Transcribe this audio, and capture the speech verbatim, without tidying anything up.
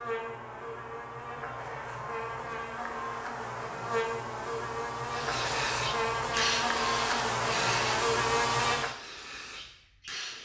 (no speech)